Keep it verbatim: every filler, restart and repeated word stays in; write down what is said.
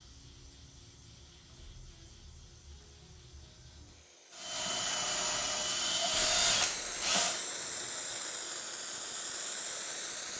(no speech)